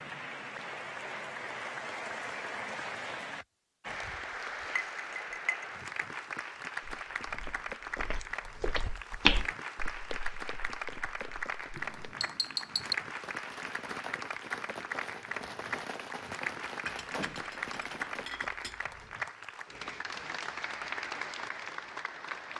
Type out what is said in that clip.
(no speech)